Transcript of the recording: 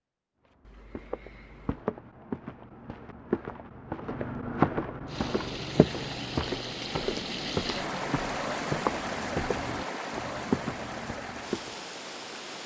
(no speech)